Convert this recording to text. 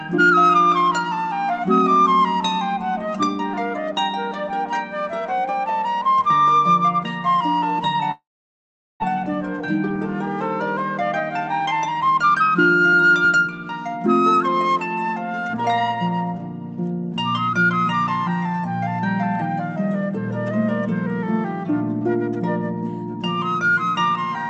(no speech)